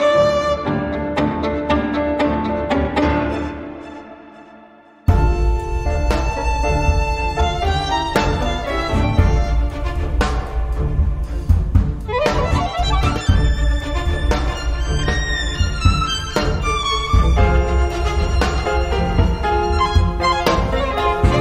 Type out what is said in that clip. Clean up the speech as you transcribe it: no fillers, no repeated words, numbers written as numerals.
(no speech)